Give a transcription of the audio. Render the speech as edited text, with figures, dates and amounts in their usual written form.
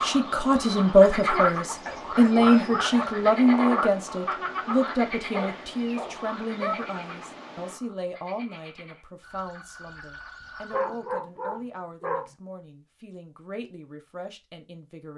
She caught it in both of hers, and laying her cheek lovingly against it, looked up at him with tears trembling in her eyes. Elsie lay all night in a profound slumber, and awoke at an early hour the next morning, feeling greatly refreshed and invigorated.